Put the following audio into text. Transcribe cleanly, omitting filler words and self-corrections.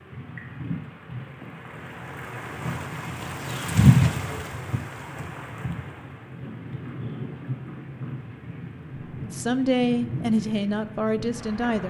Someday, any day not far distant either,